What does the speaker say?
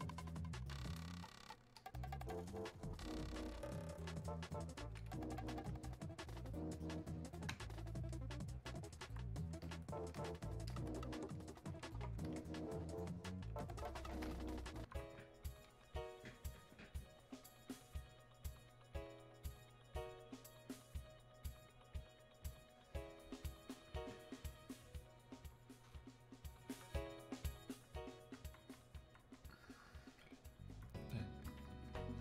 (no speech)